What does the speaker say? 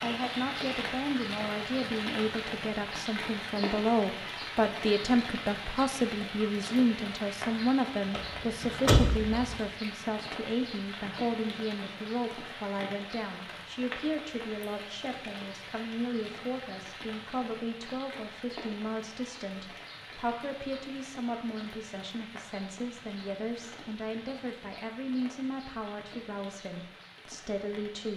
I had not yet abandoned all idea of being able to get up something from below, but the attempt could not possibly be resumed until some one of them was sufficiently master of himself to aid me by holding the end of the rope while I went down. She appeared to be a large ship and was coming nearly athwart us, being probably 12 or 15 miles distant. Pauker appeared to be somewhat more in possession of his senses than the others, and I endeavored by every means in my power to rouse him, steadily too.